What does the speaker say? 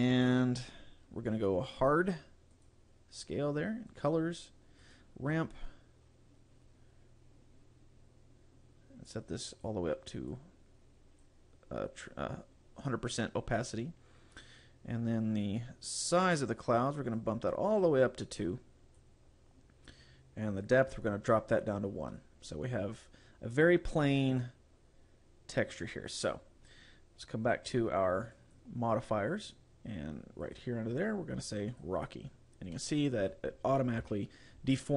And we're going to go hard scale there, colors, ramp. And set this all the way up to 100% opacity. And then the size of the clouds, we're going to bump that all the way up to 2. And the depth, we're going to drop that down to 1. So we have a very plain texture here. So let's come back to our modifiers, and right here under there we're going to say Rocky, and you can see that it automatically deforms